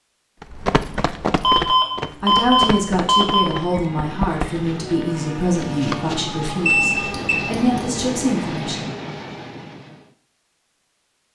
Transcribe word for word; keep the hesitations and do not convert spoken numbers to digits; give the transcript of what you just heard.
I doubt he has got too great a hold on my heart for me to be easy presently if I should refuse. And yet this gypsy information.